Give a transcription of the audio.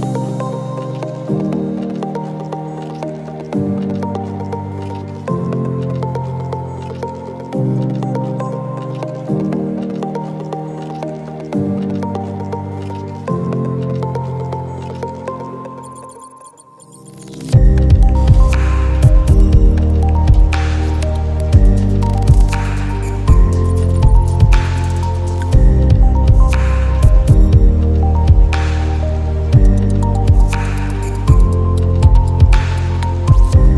(no speech)